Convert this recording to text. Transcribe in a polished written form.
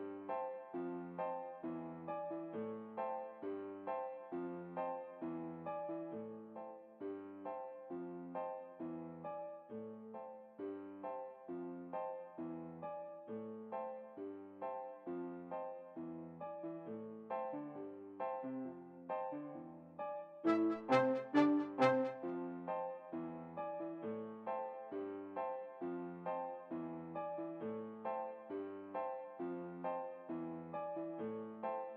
(no speech)